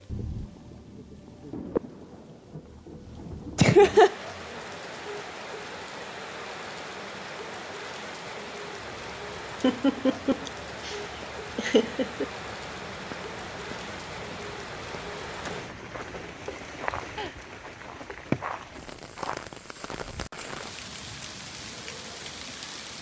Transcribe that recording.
(no speech)